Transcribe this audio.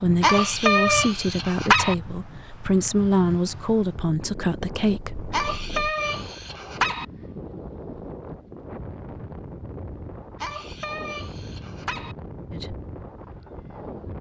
When the guests were all seated about the table, Prince Milan was called upon to cut the cake.